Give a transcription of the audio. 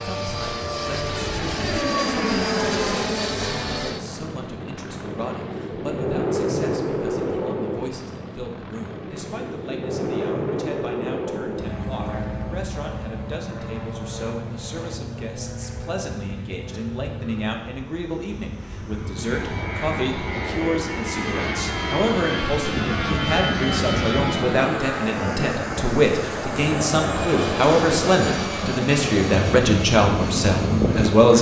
Satisfying, especially when you get so much of interest in your body, but without success because of all the voices that filled the room. Despite the lateness of the hour, which had by now turned 10 o'clock, the restaurant had a dozen tables or so in the service of guests pleasantly engaged in lengthening out an agreeable evening with dessert, coffee, liqueurs, and cigarettes. However impulsively, he hadn't reached Sartroyon's without definite intent, to wit, to gain some clue, however slender, to the mystery of that wretched child Marcel, as well as